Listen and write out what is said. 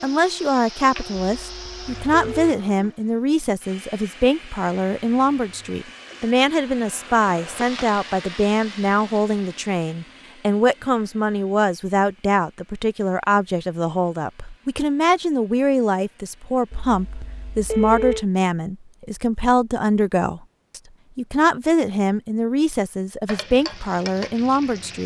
Unless you are a capitalist, you cannot visit him in the recesses of his bank parlor in Lombard Street. The man had been a spy sent out by the band now holding the train, and Whitcomb's money was, without doubt, the particular object of the hold-up. We can imagine the weary life this poor pump, this martyr to mammon, is compelled to undergo. You cannot visit him in the recesses of his bank parlor in Lombard Street.